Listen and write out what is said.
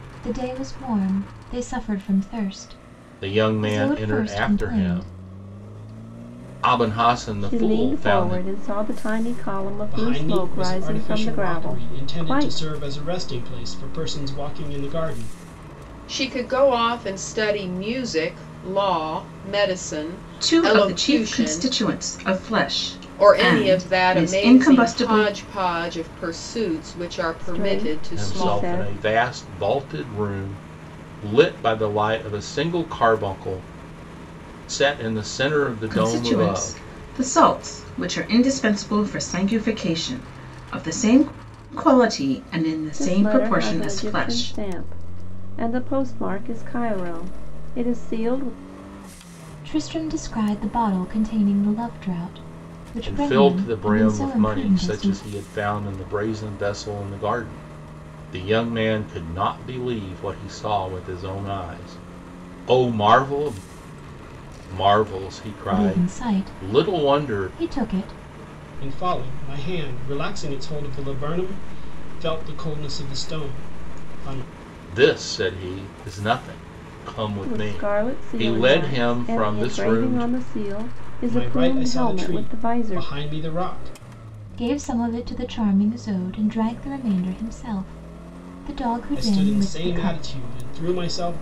The day was warm. They suffered from thirst. The young man entered after him. Aben Hassan the fool found it. And saw the tiny column of blue smoke rising from the gravel. Intended to serve as a resting place for persons walking in the garden. She could go off and study music, law, medicine, two of the chief constituents of flesh, or any of that amazing hodgepodge of pursuits which are permitted to small. In a vast vaulted room, lit by the light of a single carbuncle, set in the center of the dome above. The salts, which are indispensable for sanctification, of the same quality and in the same proportion as flesh. Stamp, and the postmark is Cairo. It is sealed with... Tristram described the bottle containing the love draught, which and filled to the brim with money, such as he had found in the brazen vessel in the garden. The young man could not believe what he saw with his own eyes. "Oh, marvel of marvels," he cried. Little wonder. He took it. In falling, my hand, relaxing its hold of the laburnum, felt the coldness of the stone. "This," said he, "is nothing. Come with me." He led him from this room. On the seal is a plumed helmet with the visor. Behind me the rock. Gave some of it to the charming Isoude and drank the remainder himself. The dog who ran with the cup. I stood in the same attitude and threw myself